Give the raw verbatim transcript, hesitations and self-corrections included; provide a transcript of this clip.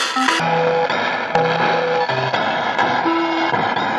(no speech)